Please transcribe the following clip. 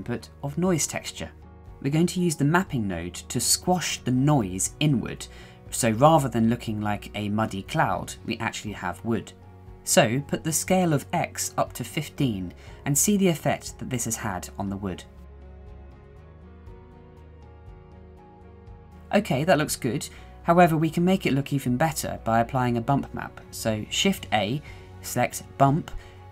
but of noise texture. We're going to use the mapping node to squash the noise inward, so rather than looking like a muddy cloud, we actually have wood. So put the scale of X up to 15 and see the effect that this has had on the wood. Okay, that looks good. However, we can make it look even better by applying a bump map. So Shift A, select Bump,